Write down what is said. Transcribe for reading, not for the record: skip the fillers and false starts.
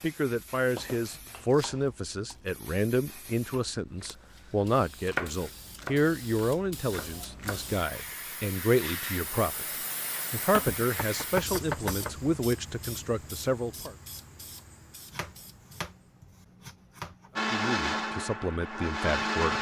speaker that fires his force and emphasis at random into a sentence will not get results. Here, your own intelligence must guide, and greatly to your profit. The carpenter has special implements with which to construct the several parts to supplement the emphatic word.